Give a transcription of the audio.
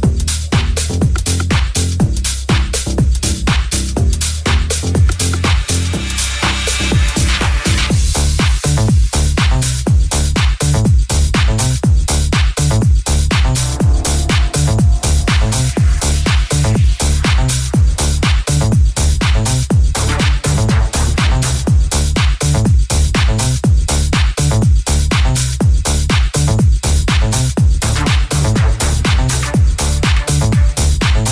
(no speech)